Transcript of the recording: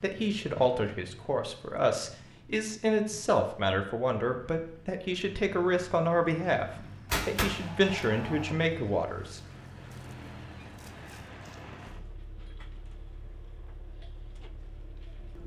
That he should alter his course for us is in itself matter for wonder, but that he should take a risk on our behalf, that he should venture into Jamaica waters.